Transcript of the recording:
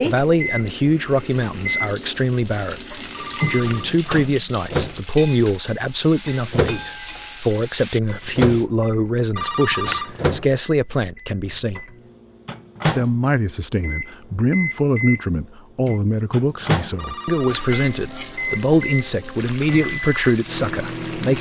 The valley and the huge rocky mountains are extremely barren. During 2 previous nights, the poor mules had absolutely nothing to eat, for excepting a few low resinous bushes, scarcely a plant can be seen. They're mighty sustaining, brim full of nutriment. All the medical books say so. When was presented, the bold insect would immediately protrude its sucker, making